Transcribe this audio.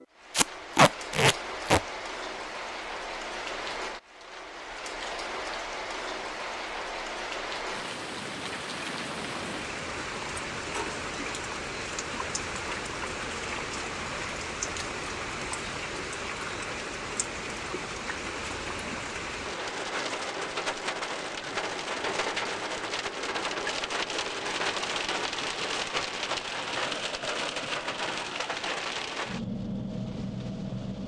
(no speech)